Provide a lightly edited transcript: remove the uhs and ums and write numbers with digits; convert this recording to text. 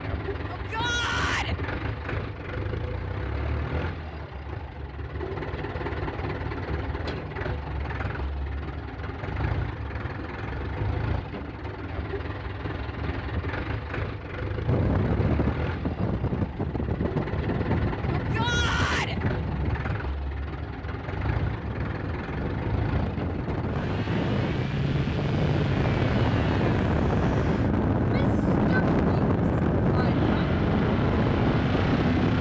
Oh, God!